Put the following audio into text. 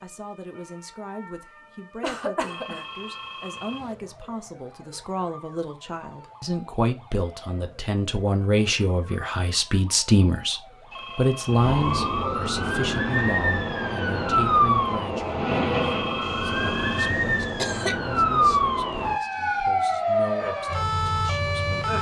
I saw that it was inscribed with Hebraic-looking characters as unlike as possible to the scrawl of a little child. It isn't quite built on the 10-to-1 ratio of your high-speed steamers, but its lines are sufficiently long and are tapering gradually so that the express easily slips past and poses no obstacle to the ship's movement.